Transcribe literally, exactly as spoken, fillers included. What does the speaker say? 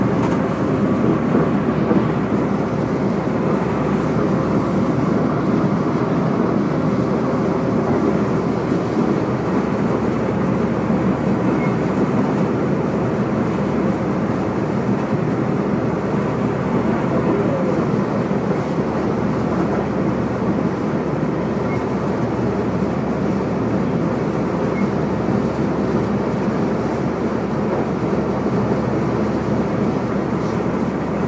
(no speech)